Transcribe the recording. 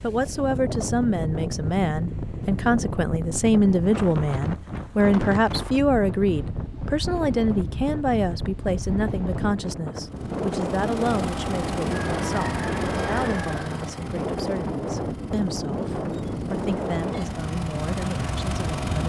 But whatsoever to some men makes a man, and consequently the same individual man, wherein perhaps few are agreed, personal identity can by us be placed in nothing but consciousness, which is that alone which makes what we call self, without involving us in great absurdities. Himself, or think them his own more than the actions of any other